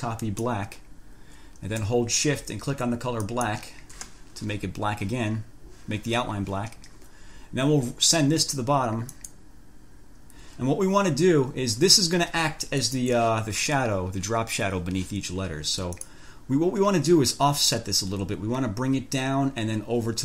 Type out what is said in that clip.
copy black, and then hold Shift and click on the color black to make it black again, make the outline black. And then we'll send this to the bottom. And what we want to do is this is going to act as the shadow, the drop shadow beneath each letter. So what we want to do is offset this a little bit. We want to bring it down and then over to